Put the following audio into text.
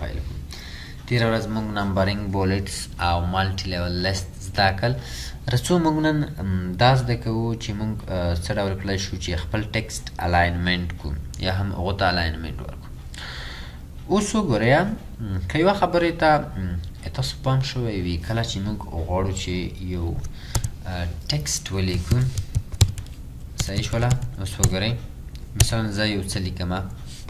تیر ورځ موږ نمبرینګ بولټس او مالټي لیول لیست زده کړل رڅو موږ نن دا زده کوو چې موږ څه ډول کولای شو چې خپل ټیکسټ الاینمنټ کوو یا هم هغو ته الاینمنټ ورکړو. اوس وګورئ که یوه خبرې ته تاسو پام شوی وي کله چې موږ غواړو چې یو ټیکسټ ولیکو صحیح شوله. اوس وګورئ مثلا زه یو څه لیکمه